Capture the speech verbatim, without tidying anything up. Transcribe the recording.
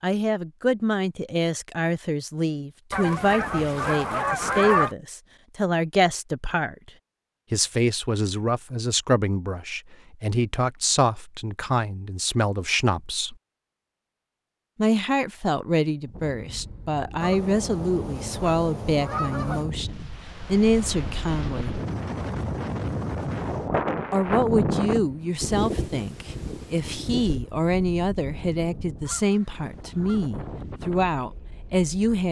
I have a good mind to ask Arthur's leave to invite the old lady to stay with us till our guests depart. His face was as rough as a scrubbing brush, and he talked soft and kind and smelled of schnapps. My heart felt ready to burst, but I resolutely swallowed back my emotion and answered calmly, "Or what would you yourself think if he or any other had acted the same part to me throughout as you had